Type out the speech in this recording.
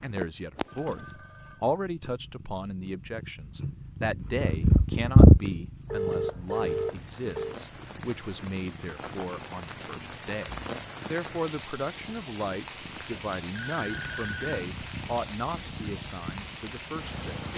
And there is yet a fourth, already touched upon in the objections, that day cannot be unless light exists, which was made therefore on the first day. Therefore the production of light, dividing night from day, ought not to be assigned to the first day.